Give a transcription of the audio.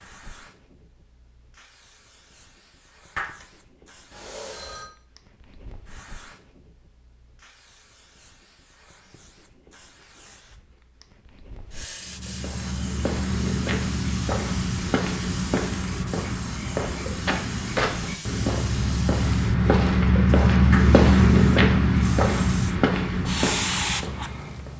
(no speech)